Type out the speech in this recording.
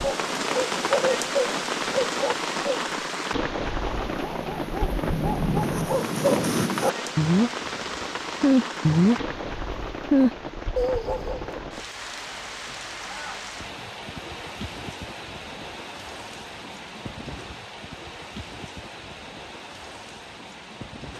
(no speech)